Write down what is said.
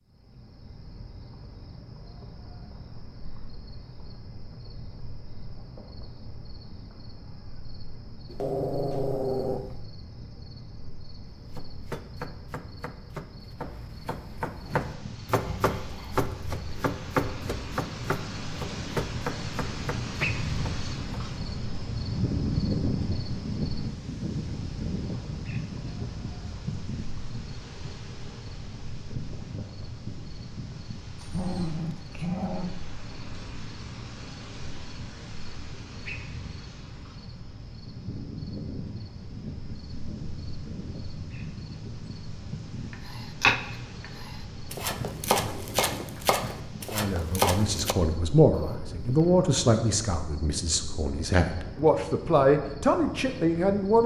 Mrs. Corney was moralising, and the water slightly scalded Mrs. Corney's hand. Watch the play. Tony Chitley hadn't won